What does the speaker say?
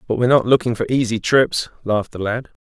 But we're not looking for easy trips, laughed the lad.